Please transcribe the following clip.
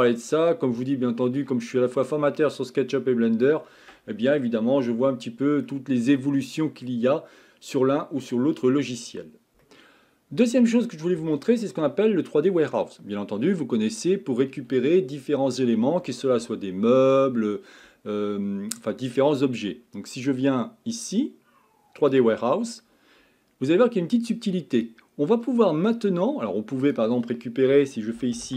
De ça, comme je vous dis, bien entendu, comme je suis à la fois formateur sur SketchUp et Blender, eh bien évidemment, je vois un petit peu toutes les évolutions qu'il y a sur l'un ou sur l'autre logiciel. Deuxième chose que je voulais vous montrer, c'est ce qu'on appelle le 3D Warehouse. Bien entendu, vous connaissez pour récupérer différents éléments, que cela soit des meubles, enfin différents objets. Donc si je viens ici, 3D Warehouse, vous allez voir qu'il y a une petite subtilité. On va pouvoir maintenant, alors on pouvait par exemple récupérer, si je fais ici,